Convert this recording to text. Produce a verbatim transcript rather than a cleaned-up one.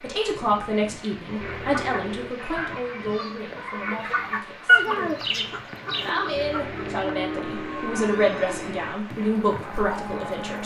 At eight o'clock the next evening, Aunt Ellen took a quaint old gold ring from a moth-eaten case. "Come in," shouted Anthony, who was in a red dressing gown, reading a book of piratical adventures.